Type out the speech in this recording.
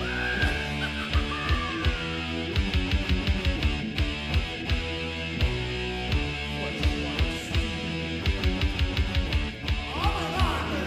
(no speech)